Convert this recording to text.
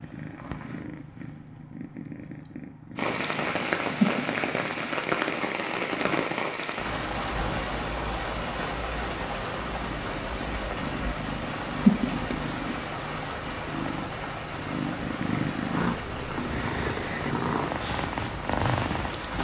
(no speech)